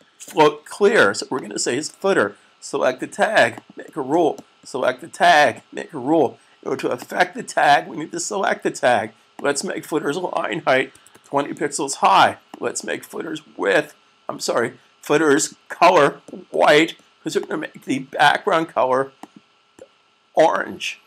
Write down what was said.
float clear. So we're going to say his footer. Select the tag, make a rule. Select the tag, make a rule. In order to affect the tag, we need to select the tag. Let's make footer's line height 20 pixels high. Let's make footer's footer's color white, because we're going to make the background color orange.